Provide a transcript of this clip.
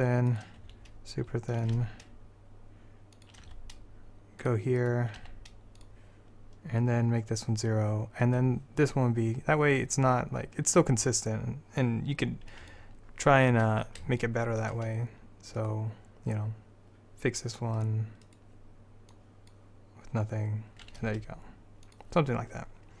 thin, super thin, go here, and then make this one 0, and then this one would be, that way it's not like, it's still consistent, and you could try and make it better that way. So, you know, fix this one with nothing, and there you go. Something like that.